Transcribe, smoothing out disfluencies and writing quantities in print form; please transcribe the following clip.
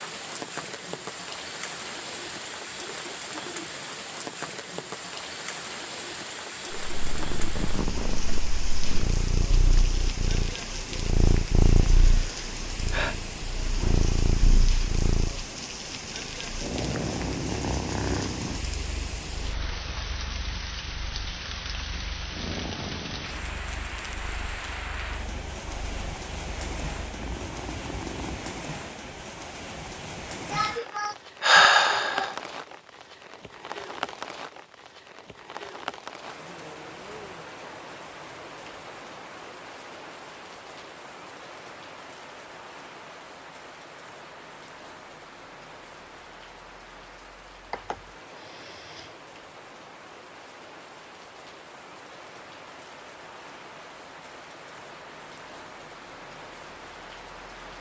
(no speech)